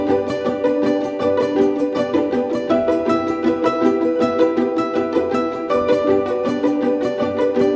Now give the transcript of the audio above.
(no speech)